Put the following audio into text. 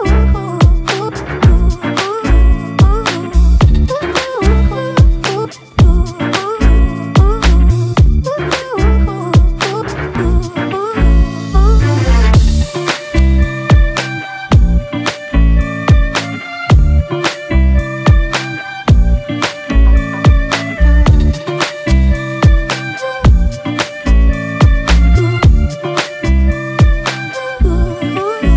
(no speech)